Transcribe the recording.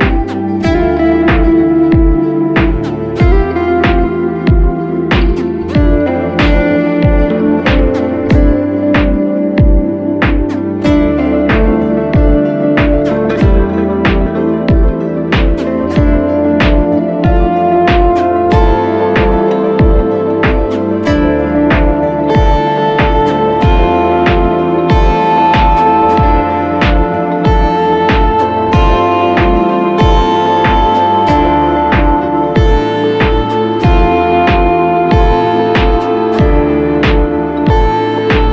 (no speech)